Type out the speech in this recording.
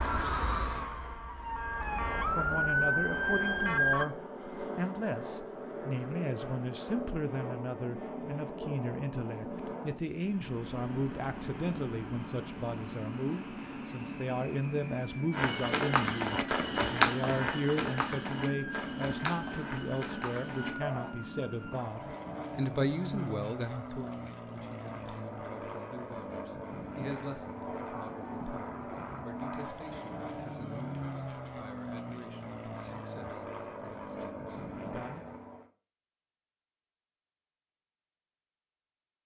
from one another according to more and less, namely, as one is simpler than another and of keener intellect. Yet the angels are moved accidentally when such bodies are moved, since they are in them as movies are in a movie, and they are here in such a way as not to be elsewhere, which cannot be said of God. And by using well that authority which he has obtained in God over their bodies, he has lessened, if not overcome, our detestation as anointers by our admiration of his success and its dues. Done.